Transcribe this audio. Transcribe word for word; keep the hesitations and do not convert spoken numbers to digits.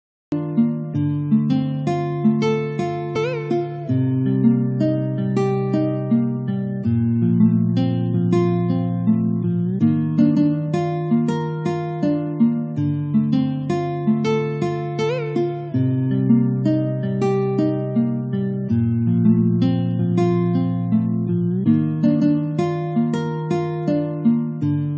(no speech)